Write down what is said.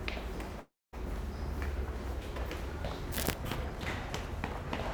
(no speech)